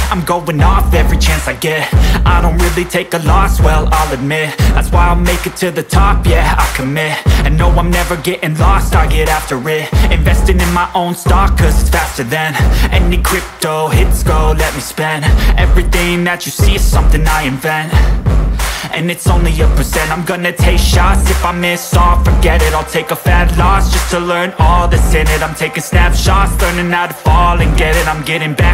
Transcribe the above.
I'm going off every chance I get. I don't really take a loss, well, I'll admit. That's why I'll make it to the top, yeah, I commit. And no, I'm never getting lost, I get after it. Investing in my own stock, cause it's faster than any crypto hits go, let me spend. Everything that you see is something I invent, and it's only a percent. I'm gonna take shots, if I miss all, forget it. I'll take a fat loss just to learn all that's in it. I'm taking snapshots, learning how to fall and get it. I'm getting back